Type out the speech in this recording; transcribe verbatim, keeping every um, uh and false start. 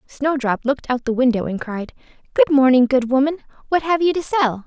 Snowdrop looked out the window and cried, "Good morning, good woman. What have you to sell?"